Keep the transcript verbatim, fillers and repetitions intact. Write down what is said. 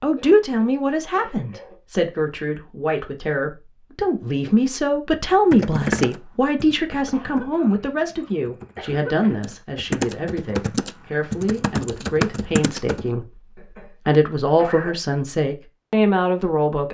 "Oh, do tell me what has happened," said Gertrude, white with terror. "Don't leave me so, but tell me, Blassie, why Dietrich hasn't come home with the rest of you." She had done this, as she did everything, carefully and with great painstaking, and it was all for her son's sake. Came out of the roll book